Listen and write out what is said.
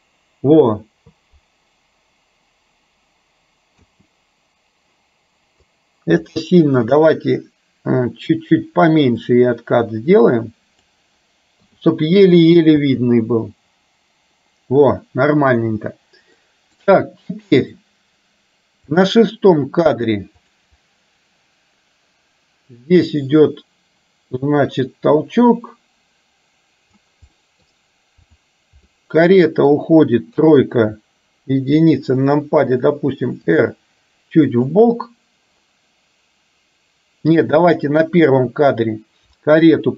Во! Это сильно. Давайте чуть-чуть поменьше и откат сделаем, чтобы еле-еле видный был. Во, нормальненько. Так, теперь на 6-м кадре здесь идет, значит, толчок. Карета уходит, тройка, единица на нампаде, допустим, R чуть в бок. Нет, давайте на 1-м кадре карету